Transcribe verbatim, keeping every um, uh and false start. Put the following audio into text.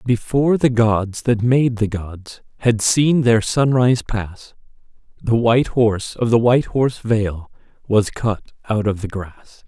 Before the gods that made the gods had seen their sunrise pass, the white horse of the White Horse Vale was cut out of the grass.